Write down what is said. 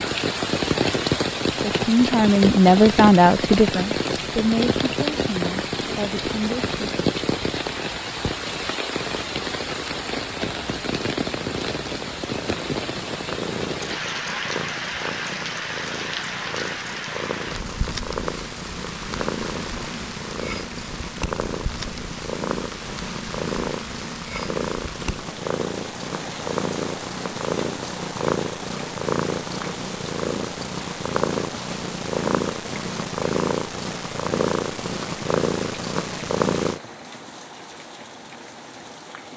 But King Charming never found out two different, but made a situation by the Kinder's secret.